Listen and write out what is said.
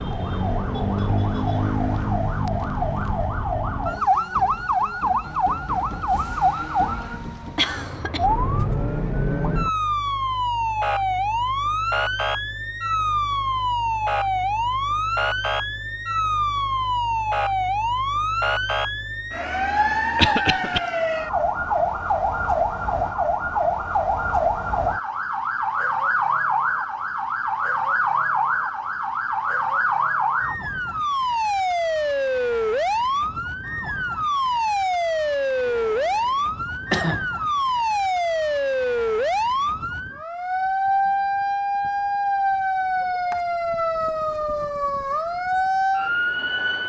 (no speech)